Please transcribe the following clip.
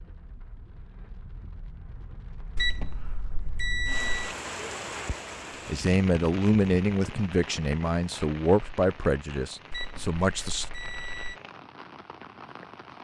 His aim at illuminating with conviction a mind so warped by prejudice, so much the